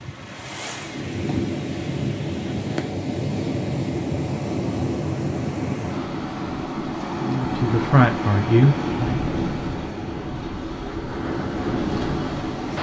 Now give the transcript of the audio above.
To the front, aren't you?